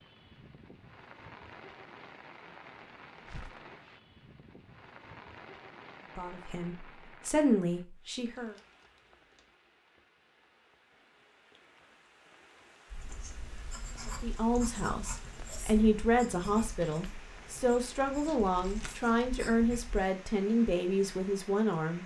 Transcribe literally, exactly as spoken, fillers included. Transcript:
Thought of him. Suddenly, she heard. The almshouse, and he dreads a hospital, still struggled along, trying to earn his bread tending babies with his one arm,